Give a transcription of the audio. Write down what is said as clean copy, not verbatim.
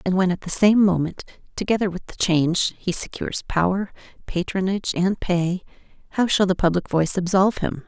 and when at the same moment, together with the change, he secures power, patronage, and pay, how shall the public voice absolve him?